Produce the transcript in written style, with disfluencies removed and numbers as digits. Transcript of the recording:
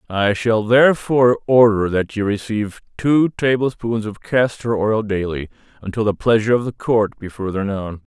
I shall therefore order that you receive 2 tablespoons of castor oil daily, until the pleasure of the court be further known.